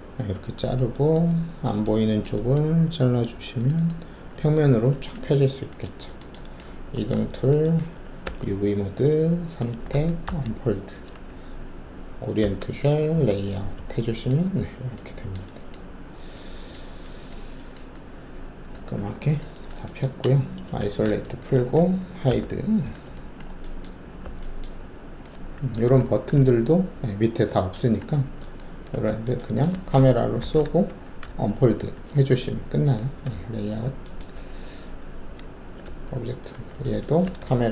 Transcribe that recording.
이렇게 자르고 안 보이는 쪽을 잘라주시면 평면으로 쫙 펴질 수 있겠죠. 이동 툴, UV 모드, 선택, 언폴드, 오리엔트 쉘, 레이아웃 해주시면 이렇게 됩니다. 깔끔하게 다 폈고요. 아이솔레이트 풀고 하이드, 이런 버튼들도 밑에 다 없으니까 이런 애들 그냥 카메라로 쏘고 언폴드 해주시면 끝나요. 레이아웃 오브젝트, 얘도 카메라